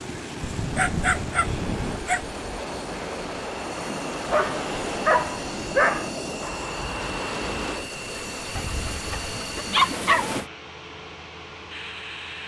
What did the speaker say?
(no speech)